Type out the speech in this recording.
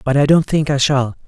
but I don't think I shall.